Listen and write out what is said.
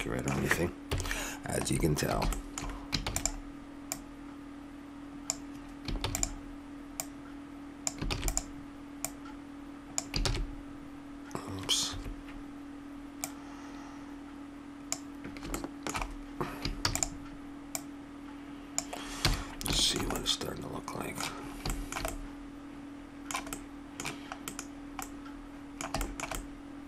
accurate or anything, as you can tell. Oops. Let's see what it's starting to look like.